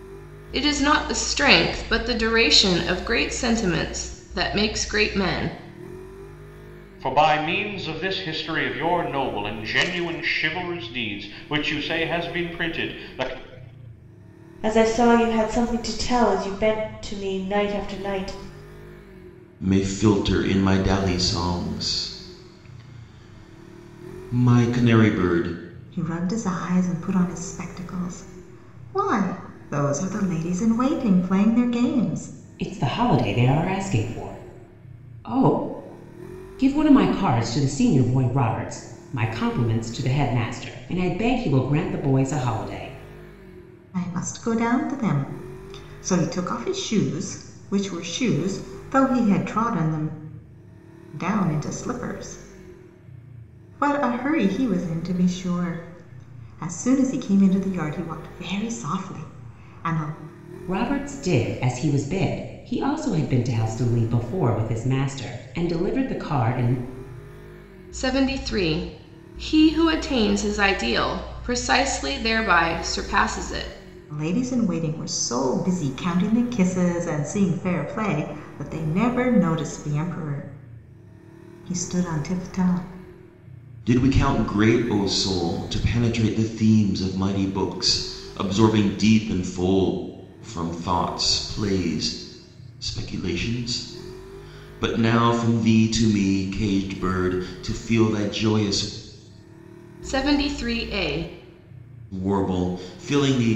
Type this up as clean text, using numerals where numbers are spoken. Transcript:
It is not the strength, but the duration of great sentiments that makes great men. For by means of this history of your noble and genuine chivalrous deeds, which you say has been printed, As I saw you had something to tell as you bent to me night after night, may filter in my dally songs. My canary bird. He rubbed his eyes and put on his spectacles. Why, those are the ladies in waiting playing their games. It's the holiday they are asking for. Oh, give one of my cards to the senior boy Roberts. My compliments to the headmaster, and I beg he will grant the boys a holiday. I must go down to them. So he took off his shoes, which were shoes, though he had trodden them down into slippers. What a hurry he was in, to be sure. As soon as he came into the yard, he walked very softly, and Roberts did as he was bid. He also had been to Helstonleigh before with his master, and delivered the card in 73. He who attains his ideal precisely thereby surpasses it. Ladies in waiting were so busy counting the kisses and seeing fair play that they never noticed the emperor. He stood on tiptoe. Did we count great, O soul, to penetrate the themes of mighty books, absorbing deep and full from thoughts, plays, speculations? But now from thee to me, caged bird, to feel thy joyous 73A warble, filling the